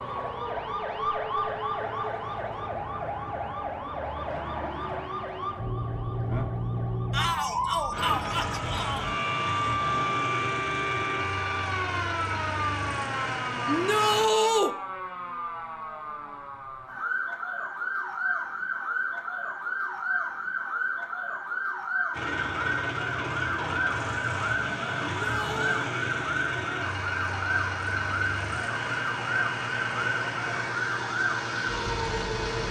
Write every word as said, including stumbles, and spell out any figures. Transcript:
(no speech)